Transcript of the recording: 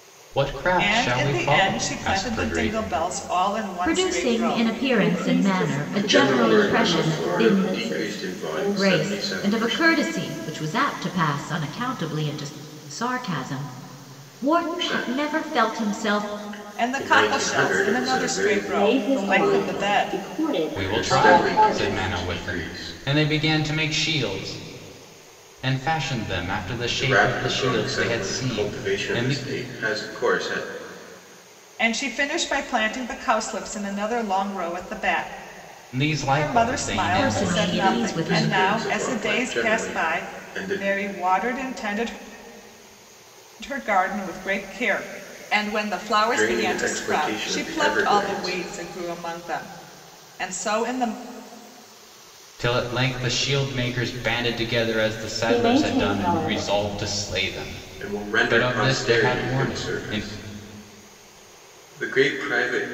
What craft And shall in we the follow? end, she asked planted the Gregory. dingle bells all in one straight Producing row. in appearance and manner a general impression of thinness, grace, and of a courtesy which was apt to pass unaccountably into sarcasm. Wharton had never felt himself And the cockle shells in another straight row, the length of the bed. We will try, said Manawyddan, and they began to make shields, and fashioned them after the shape of the shields they had seen. And she finished by planting the cowslips in another long row at the back. These Her mother smiled and said nothing, and now, as the days passed by, Mary watered and tended her garden with great care, and when the flowers began to sprout, she plucked all the weeds and grew among them. And so till at length the shield makers banded together as the settlers had done and resolved to slay them. But of this they had warning. The great private